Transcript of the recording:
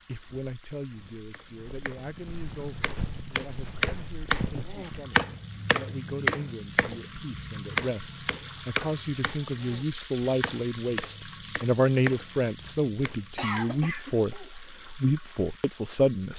if when I tell you, dearest dear, that your agony is over, that I have come here to take you from it, and that we go to England to be at peace and at rest, I cause you to think of your useful life laid waste, and of our native France so wicked to you. Weep for it, weep for grateful suddenness.